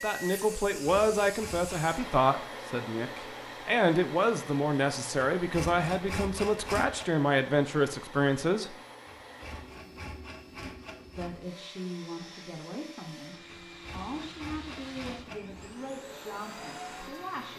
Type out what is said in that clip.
That nickel plate was, I confess, a happy thought, said Nick. And it was the more necessary because I had become somewhat scratched during my adventurous experiences. But if she wanted to get away from me, all she had to do was to give a great jump and splash